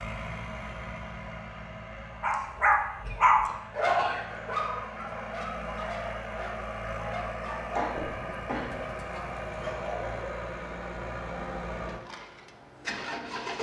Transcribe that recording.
(no speech)